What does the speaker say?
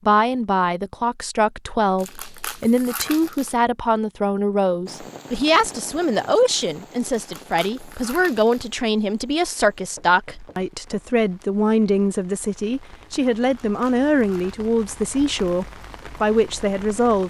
By and by the clock struck 12, and then the two who sat upon the throne arose. "But he has to swim in the ocean," insisted Freddie, "'cause we're going to train him to be a circus duck." To thread the windings of the city, she had led them unerringly towards the seashore, by which they had resolved